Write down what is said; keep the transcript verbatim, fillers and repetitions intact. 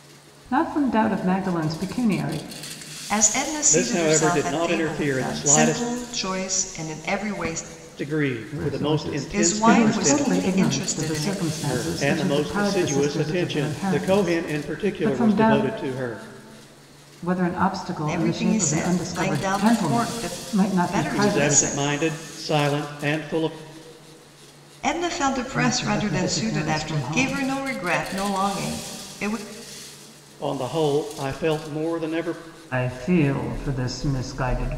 Not from doubt of Magdalene's pecuniary. As Edna seated this, however, did not interfere in the slightest simple, choice, and in every way degree with the most intense his wife was totally interested in the circumstances and the most assiduous attention the Kohen in particular was devoted to her. Whether an obstacle in the shape of an undiscovered temple might not be private. He was absent-minded, silent, and full of... Edna felt depressed rather than suited after it. Gave her no regret, no longing. It would... On the whole, I felt more than ever... I feel for this misguided